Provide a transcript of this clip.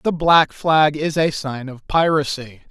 The black flag is a sign of piracy.